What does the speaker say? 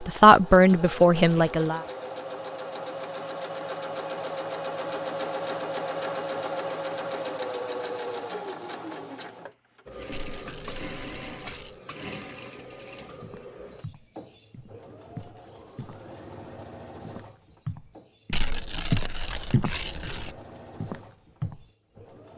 The thought burned before him like a lamp.